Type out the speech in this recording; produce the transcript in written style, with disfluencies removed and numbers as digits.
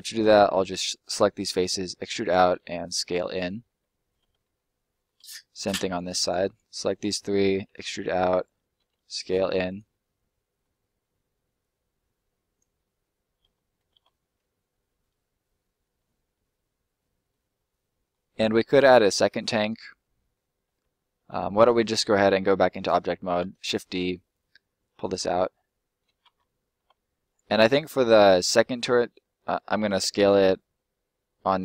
To do that, I'll just select these faces, extrude out, and scale in. Same thing on this side. Select these three, extrude out, scale in. And we could add a second tank. Why don't we just go ahead and go back into object mode, Shift D, pull this out. And I think for the second turret, I'm going to scale it